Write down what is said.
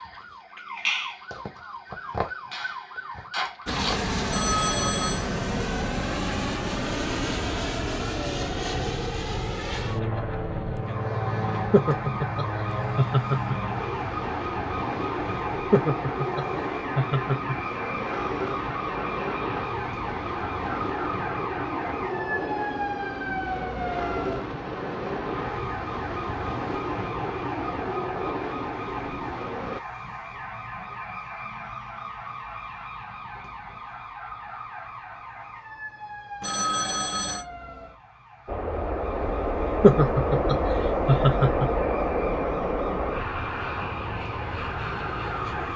(no speech)